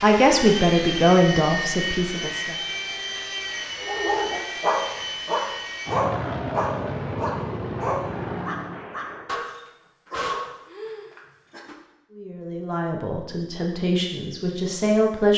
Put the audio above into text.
I guess we'd better be going, Dolph, said Peaceable Stuff. Clearly liable to the temptations which assail pleasure